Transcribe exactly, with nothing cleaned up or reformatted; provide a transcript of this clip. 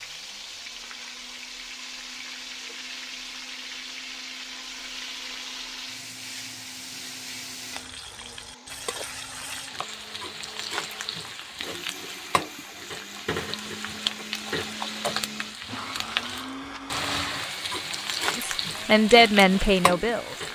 And dead men pay no bills.